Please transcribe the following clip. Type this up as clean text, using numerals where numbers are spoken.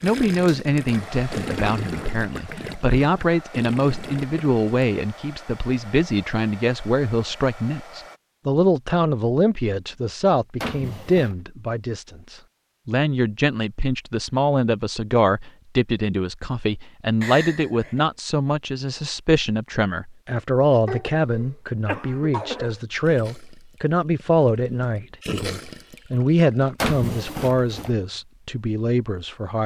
Nobody knows anything definite about him apparently, but he operates in a most individual way and keeps the police busy trying to guess where he'll strike next. The little town of Olympia to the south became dimmed by distance. Lanyard gently pinched the small end of a cigar, dipped it into his coffee, and lighted it with not so much as a suspicion of tremor. After all, the cabin could not be reached, as the trail could not be followed at night, and we had not come as far as this to be laborers for hire.